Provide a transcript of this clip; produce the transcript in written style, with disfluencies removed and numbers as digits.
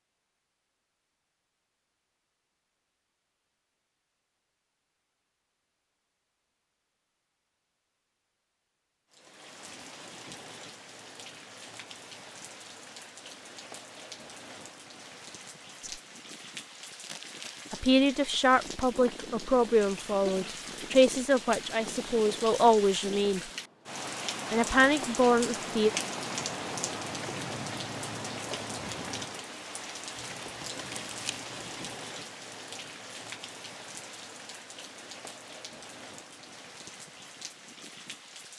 A period of sharp public opprobrium followed, traces of which I suppose will always remain. In a panic born of fear,